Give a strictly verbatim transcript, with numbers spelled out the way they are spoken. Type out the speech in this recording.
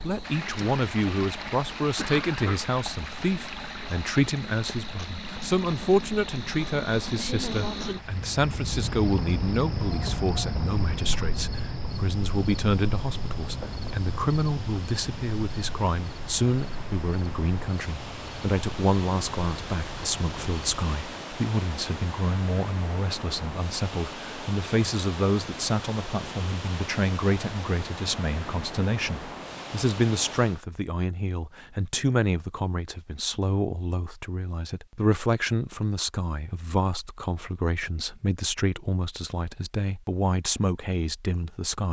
Let each one of you who is prosperous take into his house some thief, and treat him as his brother, some unfortunate and treat her as his sister, and San Francisco will need no police force and no magistrates. Prisons will be turned into hospitals, and the criminal will disappear with his crime. Soon we were in the green country, and I took one last glance back at the smoke-filled sky. The audience had been growing more and more restless and unsettled, and the faces of those that sat on the platform had been betraying greater and greater dismay and consternation. This has been the strength of the Iron Heel, and too many of the comrades have been slow or loath to realize it. The reflection from the sky of vast conflagrations made the street almost as light as day. A wide smoke haze dimmed the sky.